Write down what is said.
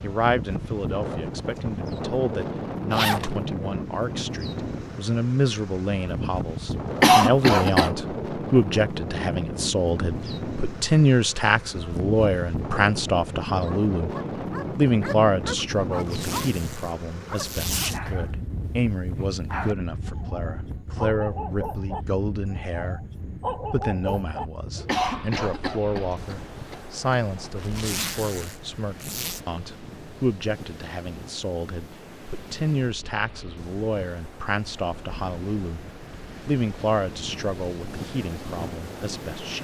He arrived in Philadelphia expecting to be told that 921 Ark Street was in a miserable lane of hovels. An elderly aunt, who objected to having it sold, had put 10 years' taxes with a lawyer and pranced off to Honolulu, leaving Clara to struggle with the heating problem as best she could. Amory wasn't good enough for Clara. Clara Ripley, golden hair, but then Nomad was. Enter a floor walker, silenced as he moved forward, smirking. Aunt, who objected to having it sold, had put 10 years' taxes with a lawyer and pranced off to Honolulu, leaving Clara to struggle with the heating problem as best she